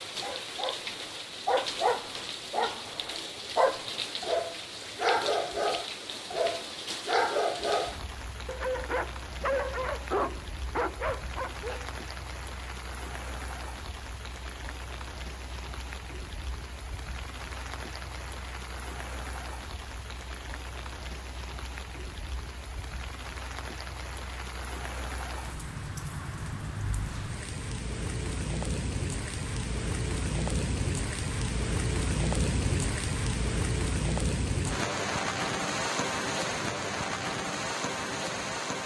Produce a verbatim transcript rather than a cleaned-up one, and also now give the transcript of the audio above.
(no speech)